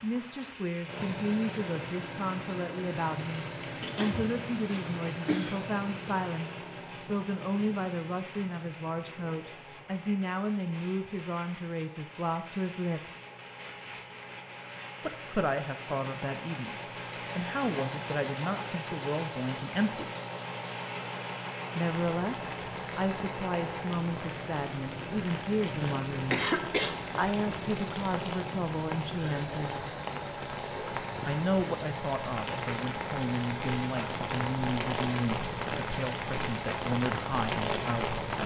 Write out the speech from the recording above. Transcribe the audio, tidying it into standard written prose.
Mr. Squares continued to look disconsolately about him, and to listen to these noises in profound silence, broken only by the rustling of his large coat, as he now and then moved his arm to raise his glass to his lips. What could I have thought of that evening, and how was it that I did not think the world blank and empty? Nevertheless, I surprised moments of sadness, even tears in Marguerite. I asked her the cause of her trouble, and she answered, I know what I thought of as I went home in the dim light of the moon risen moon, the pale crescent that glimmered high on the clouds.